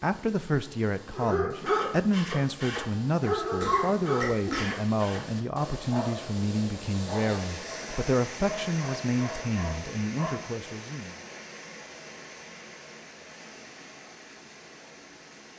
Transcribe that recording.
After the first year at college, Edmund transferred to another school farther away from MO, and the opportunities for meeting became rarer, but their affection was maintained and the intercourse resumed.